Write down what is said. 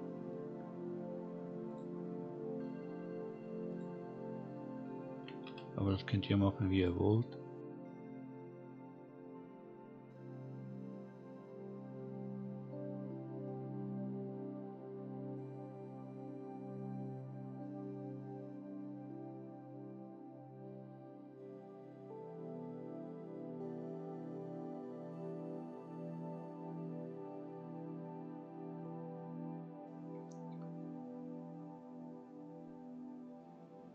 Aber das könnt ihr machen, wie ihr wollt.